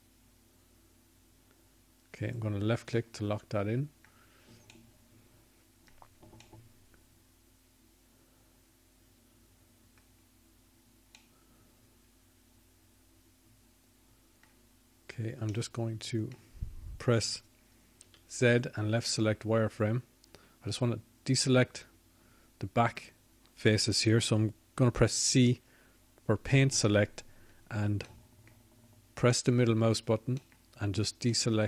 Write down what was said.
Okay, I'm going to left click to lock that in. Okay, I'm just going to press Z and left select wireframe. I just want to deselect the back faces here, so I'm going to press C for paint select and press the middle mouse button and just deselect